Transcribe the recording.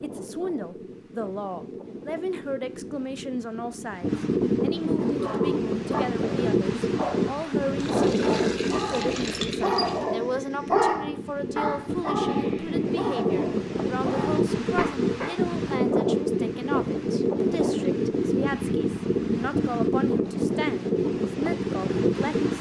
It's a swindle. The law. Levin heard exclamations on all sides. Then he moved into the big room together with the others, all hurrying somewhere. There was an opportunity for a deal of foolish and imprudent behavior. Around the whole surprisingly little advantage was taken of it. The district, Sviatskis, did not call upon him to stand. Snit called him let him